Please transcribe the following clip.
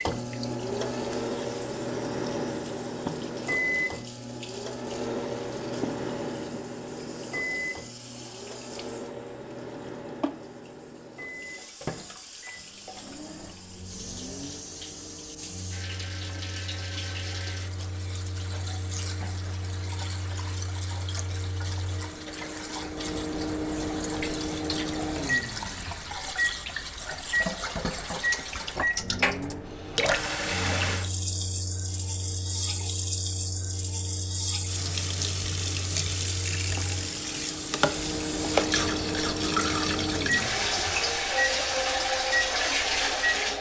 (no speech)